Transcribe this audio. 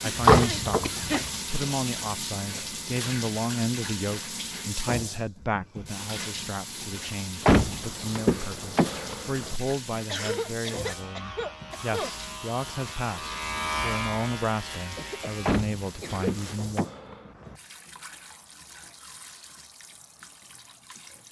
I finally stopped, put him on the offside, gave him the long end of the yoke, and tied his head back with an halter strap to the chain, but to no purpose, for he pulled by the head very heavily. Yes, the ox has passed, for in all Nebraska, I was unable to find even one.